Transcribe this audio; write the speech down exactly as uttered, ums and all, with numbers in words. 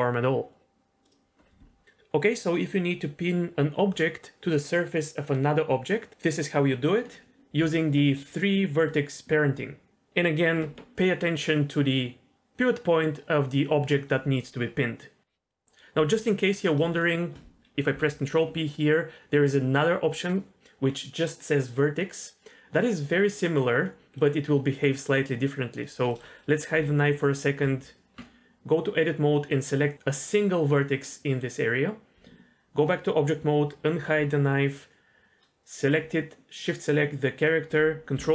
harm at all. Okay, so if you need to pin an object to the surface of another object, this is how you do it, using the three vertex parenting. And again, pay attention to the pivot point of the object that needs to be pinned. Now, just in case you're wondering, if I press control P here, there is another option which just says vertex. That is very similar, but it will behave slightly differently. So let's hide the knife for a second. Go to edit mode and select a single vertex in this area. Go back to object mode, unhide the knife, select it, shift select the character, control